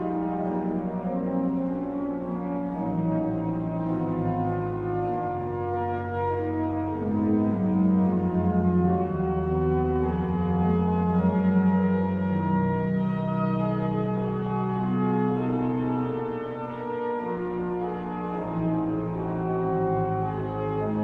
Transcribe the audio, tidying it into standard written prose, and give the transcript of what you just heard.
(no speech)